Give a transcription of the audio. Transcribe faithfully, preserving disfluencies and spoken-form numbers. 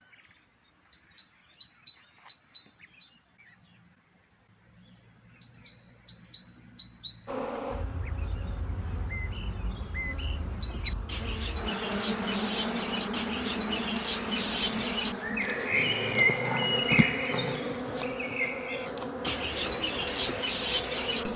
(no speech)